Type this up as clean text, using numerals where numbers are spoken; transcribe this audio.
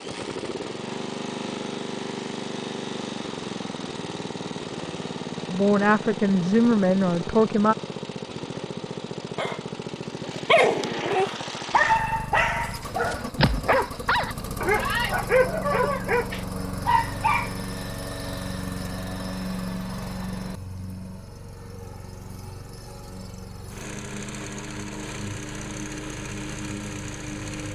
Born African Zimmerman or torque him up.